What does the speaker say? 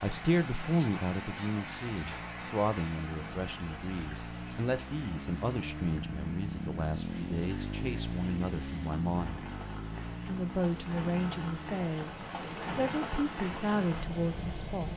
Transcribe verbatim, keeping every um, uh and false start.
I stared before me out at the green sea, frothing under a freshening breeze, and let these and other strange memories of the last few days chase one another through my mind. In the boat and arranging the sails, several people crowded towards the spot